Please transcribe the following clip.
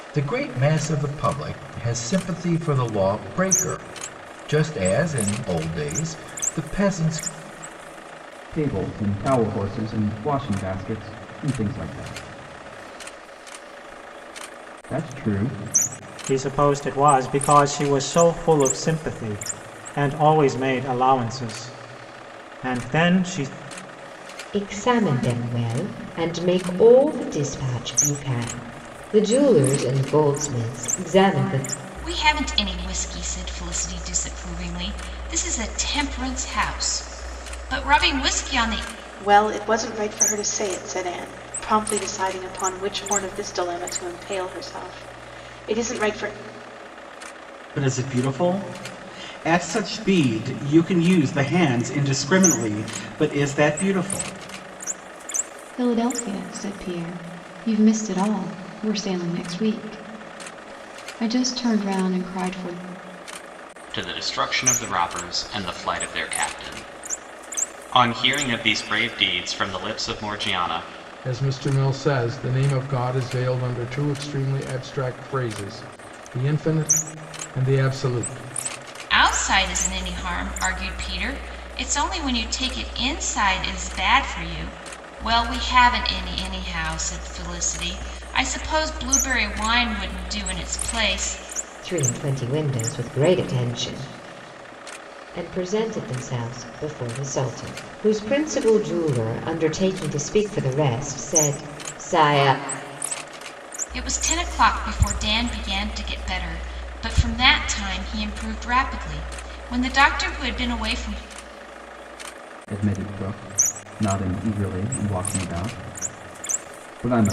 The great mass of the public has sympathy for the law-breaker, just as, in old days, the peasants tables and towel horses and washing baskets and things like that. That's true. He supposed it was because she was so full of sympathy and always made allowances. And then she examine them well and make all the dispatch you can. The jewelers and goldsmiths examined them. We haven't any whiskey, said Felicity disapprovingly. This is a temperance house. But rubbing whiskey on the... Well, it wasn't right for her to say it, said Anne, promptly deciding upon which horn of this dilemma to impale herself. It isn't right for... But is it beautiful? At such speed, you can use the hands indiscriminately, but is that beautiful? Philadelphia, said Pierre. You've missed it all. We're sailing next week. I just turned round and cried for... To the destruction of the robbers and the flight of their captain. On hearing of these brave deeds from the lips of Morgiana, as Mr. Mill says, the name of God is veiled under two extremely abstract phrases, the infinite and the absolute. Outside isn't any harm, argued Peter. It's only when you take it inside it is bad for you. Well, we haven't any anyhow, said Felicity. I suppose blueberry wine wouldn't do in its place. 320 windows with great attention, and presented themselves before the Sultan, whose principal jeweler, undertaking to speak for the rest, said, Sire. It was 10 o'clock before Dan began to get better, but from that time he improved rapidly. When the doctor who had been away from... admitted Brooke, nodding eagerly and walking about. But I'm